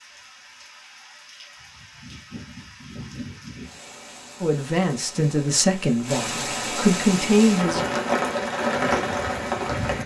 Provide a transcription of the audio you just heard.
Who advanced into the second vault could contain his